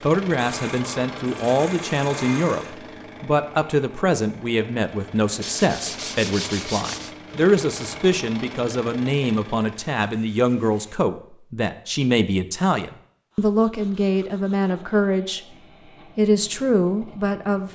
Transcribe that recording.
Photographs have been sent through all the channels in Europe, but up to the present we have met with no success, Edwards replied. There is a suspicion because of a name upon a tab in the young girl's coat that she may be Italian. The look and gait of a man of courage. It is true, but of